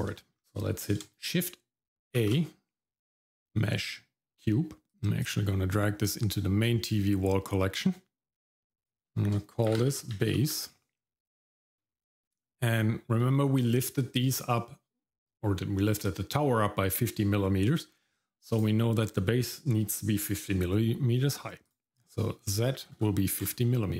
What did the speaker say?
it. So let's hit Shift A, Mesh Cube. I'm actually going to drag this into the main TV wall collection. I'm going to call this base. And remember, we lifted these up, or we lifted the tower up by 50 millimeters. So we know that the base needs to be 50 millimeters high. So Z will be 50 millimeters.